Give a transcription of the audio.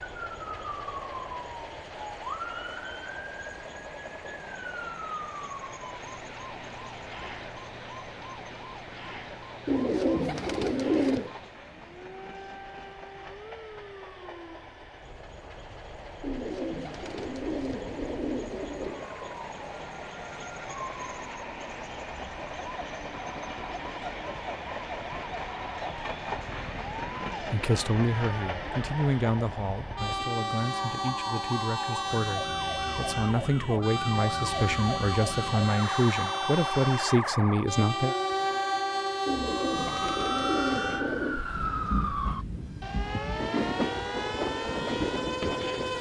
Kissed only her hair. Continuing down the hall, I stole a glance into each of the two directors' quarters, but saw nothing to awaken my suspicion or justify my intrusion. What if what he seeks in me is not that?